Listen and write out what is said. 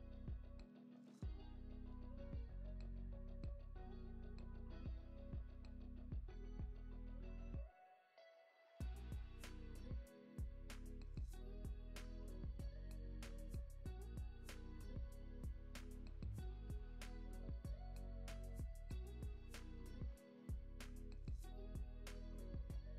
(no speech)